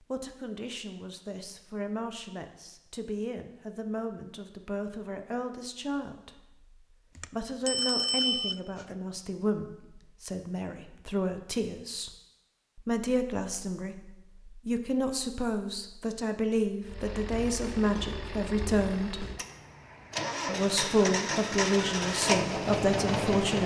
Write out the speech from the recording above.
What a condition was this for a marchioness to be in at the moment of the birth of her eldest child! "But I don't know anything about the nasty woman," said Mary through her tears. "My dear Glastonbury, you cannot suppose that I believe that the days of magic have returned." I was full of the original sin of that unfortunate